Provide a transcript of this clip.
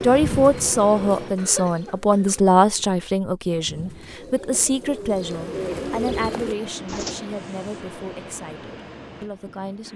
Doryforth saw her concern upon this last trifling occasion with a secret pleasure and an admiration that she had never before excited. Of the kindest